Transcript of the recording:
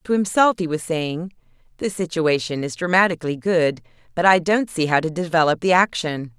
To himself he was saying, "This situation is dramatically good, but I don't see how to develop the action."